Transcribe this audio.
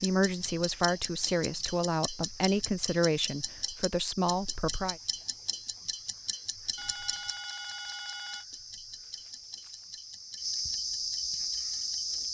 The emergency was far too serious to allow of any consideration for the small proprietor.